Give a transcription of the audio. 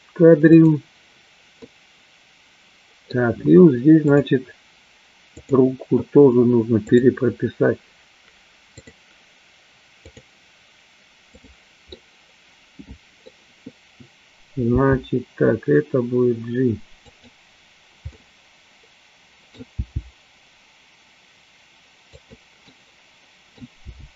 кадрим. Так, и вот здесь, значит, руку тоже нужно перепрописать. Значит, так, это будет G.